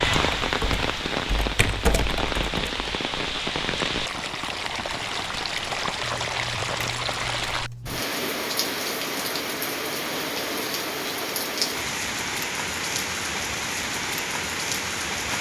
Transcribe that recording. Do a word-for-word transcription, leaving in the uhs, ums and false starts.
(no speech)